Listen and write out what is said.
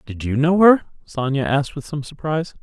Did you know her? Sonia asked with some surprise.